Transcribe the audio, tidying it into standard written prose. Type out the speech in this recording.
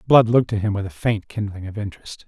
Blood looked at him with a faint kindling of interest.